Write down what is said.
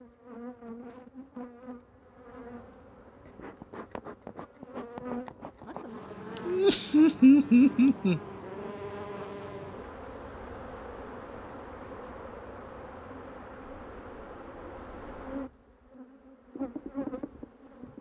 (no speech)